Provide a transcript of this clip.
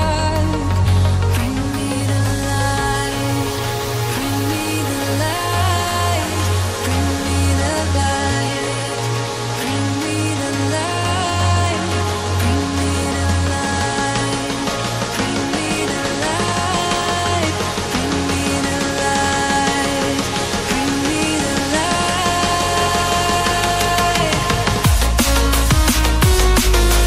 (no speech)